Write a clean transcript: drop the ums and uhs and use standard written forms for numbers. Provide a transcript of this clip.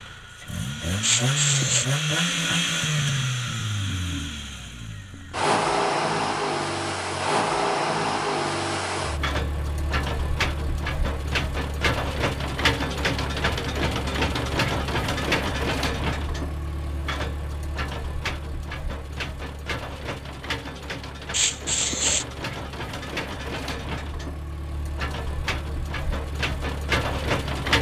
(no speech)